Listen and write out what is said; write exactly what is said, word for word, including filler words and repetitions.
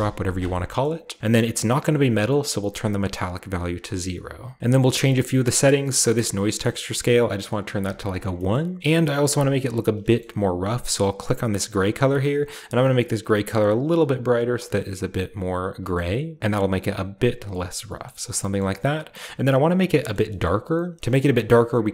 drop, whatever you want to call it. And then it's not going to be metal, so we'll turn the metallic value to zero. And then we'll change a few of the settings. So this noise texture scale, I just want to turn that to like a one. And I also want to make it look a bit more rough. So I'll click on this gray color here, and I'm going to make this gray color a little bit brighter so that is a bit more gray, and that'll make it a bit less rough. So something like that. And then I want to make it a bit darker. To make it a bit darker, we